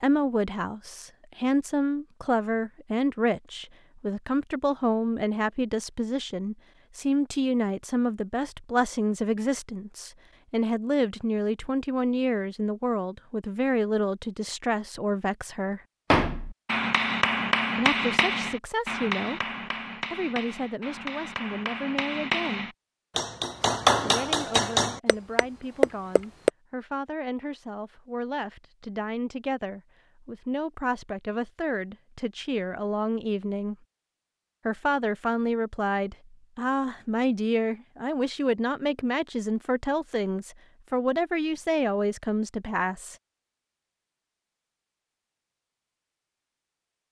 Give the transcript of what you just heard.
Emma Woodhouse, handsome, clever, and rich, with a comfortable home and happy disposition, seemed to unite some of the best blessings of existence, and had lived nearly 21 years in the world with very little to distress or vex her. And after such success, you know, everybody said that Mr. Weston would never marry again. The wedding over and the bride people gone, her father and herself were left to dine together, with no prospect of a third to cheer a long evening. Her father fondly replied, "Ah, my dear, I wish you would not make matches and foretell things, for whatever you say always comes to pass."